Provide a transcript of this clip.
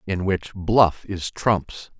in which bluff is trumps.